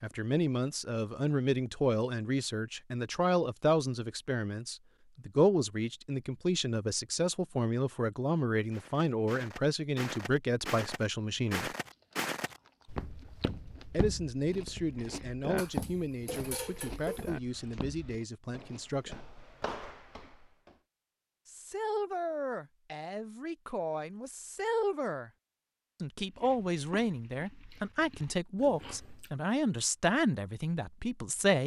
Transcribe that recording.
After many months of unremitting toil and research and the trial of thousands of experiments, the goal was reached in the completion of a successful formula for agglomerating the fine ore and pressing it into briquettes by special machinery. Edison's native shrewdness and knowledge of human nature was put to practical use in the busy days of plant construction. Silver! Every coin was silver! It doesn't keep always raining there, and I can take walks, and I understand everything that people say.